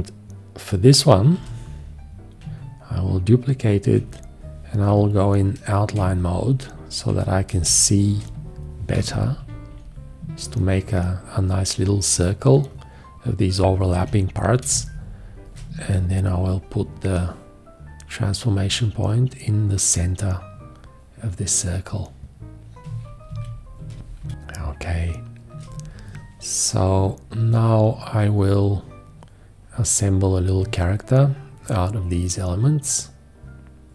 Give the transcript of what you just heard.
For this one, I will duplicate it and I will go in outline mode so that I can see better, just to make a nice little circle of these overlapping parts. And then I will put the transformation point in the center of this circle. Okay, so now I will assemble a little character out of these elements.